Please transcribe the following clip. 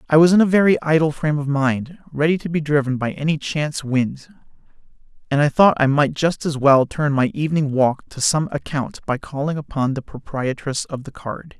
I was in a very idle frame of mind, ready to be driven by any chance wind, and I thought I might just as well turn my evening walk to some account by calling upon the proprietress of the card.